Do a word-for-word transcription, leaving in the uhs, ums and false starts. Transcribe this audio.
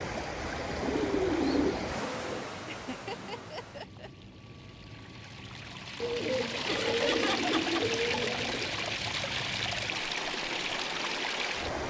(no speech)